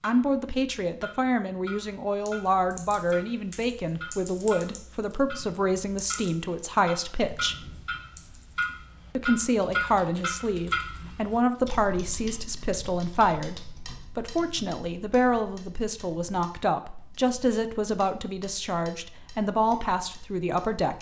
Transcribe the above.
On board the Patriot the firemen were using oil, lard, butter, and even bacon with the wood for the purpose of raising the steam to its highest pitch. He had to conceal a card in his sleeve, and one of the party seized his pistol and fired, but fortunately the barrel of the pistol was knocked up just as it was about to be discharged, and the ball passed through the upper deck